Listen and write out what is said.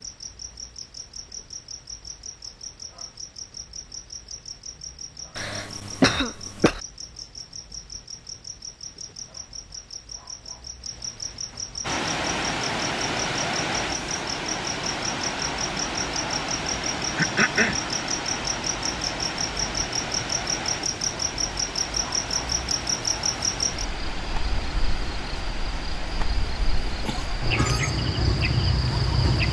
(no speech)